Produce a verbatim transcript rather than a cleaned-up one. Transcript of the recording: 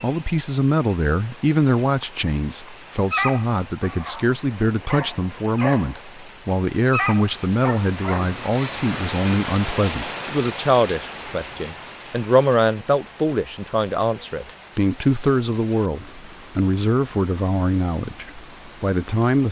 All the pieces of metal there, even their watch chains, felt so hot that they could scarcely bear to touch them for a moment, while the air from which the metal had derived all its heat was only unpleasant. It was a childish question, and Romoran felt foolish in trying to answer it. Being two-thirds of the world, and reserved for devouring knowledge. By the time the